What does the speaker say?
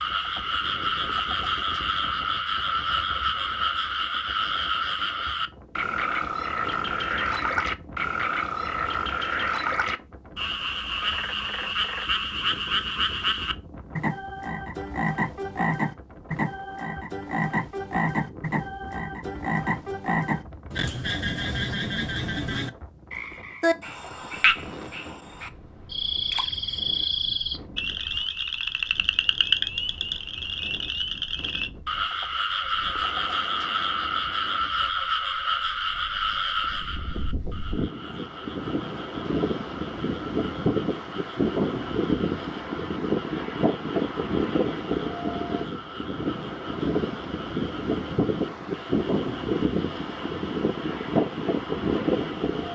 (no speech)